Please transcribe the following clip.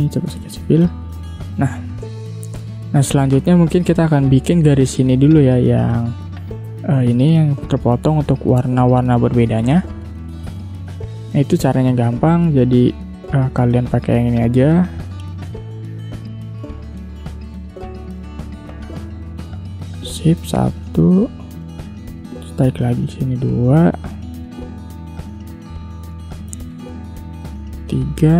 Coba saja sipil. Nah selanjutnya mungkin kita akan bikin garis ini dulu ya, yang ini yang terpotong untuk warna-warna berbedanya. Nah, itu caranya gampang, jadi kalian pakai yang ini aja. Sip, 1, tarik lagi sini 2, 3,